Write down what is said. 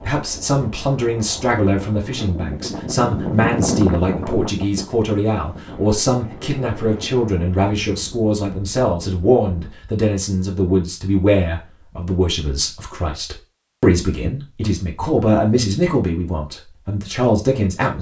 Perhaps some plundering straggler from the fishing banks, some man-stealer like the Portuguese Corte-Real, or some kidnapper of children and ravisher of squaws like themselves had warned the denizens of the woods to beware of the worshippers of Christ. Stories begin, "It is Micawber and Mrs. Nickleby we want," and the Charles Dickens atmosphere